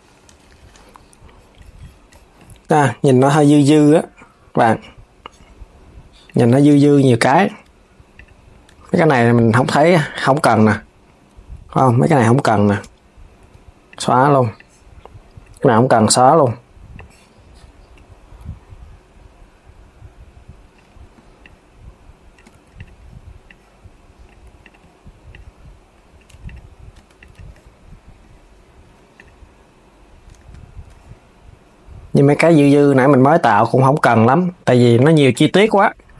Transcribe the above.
Nhìn nó hơi dư á các bạn, nhìn nó dư nhiều cái này mình không thấy, không cần nè, không, mấy cái này không cần nè, xóa luôn, cái này không cần xóa luôn. Nhưng mấy cái dư nãy mình mới tạo cũng không cần lắm, tại vì nó nhiều chi tiết quá.